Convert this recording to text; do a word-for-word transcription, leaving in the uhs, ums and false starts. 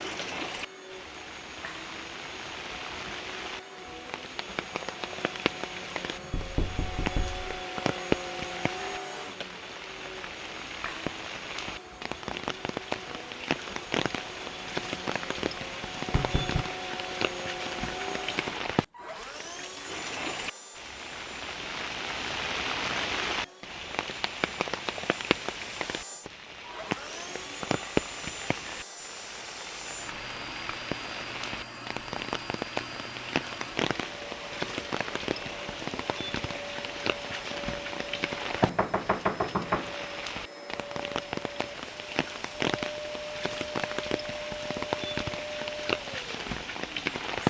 (no speech)